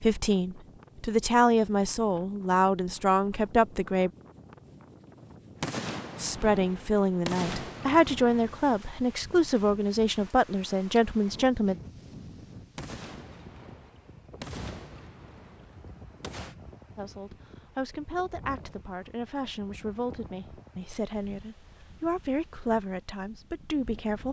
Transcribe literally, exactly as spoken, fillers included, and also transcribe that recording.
fifteen. To the tally of my soul, loud and strong, kept up the gray spreading, filling the night. I had to join their club, an exclusive organization of butlers and gentlemen's gentlemen. Household. I was compelled to act the part in a fashion which revolted me, said Henrietta. You are very clever at times, but do be careful.